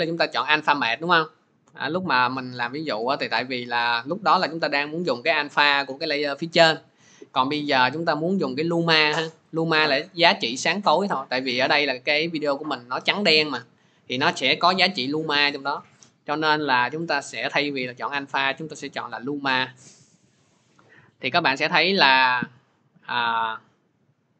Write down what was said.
chúng ta chọn alpha mệt đúng không? Lúc mà mình làm ví dụ thì tại vì là lúc đó là chúng ta đang muốn dùng cái alpha của cái layer phía trên. Còn bây giờ chúng ta muốn dùng cái luma ha. Luma là giá trị sáng tối thôi. Tại vì ở đây là cái video của mình nó trắng đen mà, thì nó sẽ có giá trị luma trong đó. Cho nên là chúng ta sẽ thay vì là chọn alpha, chúng ta sẽ chọn là luma. Thì các bạn sẽ thấy là